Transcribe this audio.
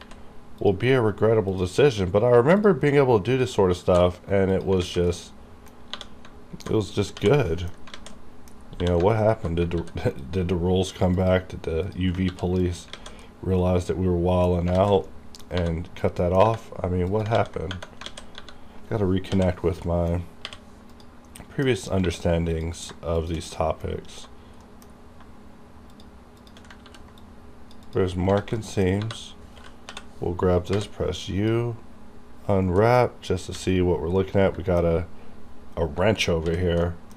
will be a regrettable decision. But I remember being able to do this sort of stuff, and it was just good. You know, what happened? Did the rules come back? Did the UV police realize that we were wilding out and cut that off? I mean, what happened? Got to reconnect with my previous understandings of these topics. There's marking seams. We'll grab this, press U, unwrap just to see what we're looking at. We got a wrench over here.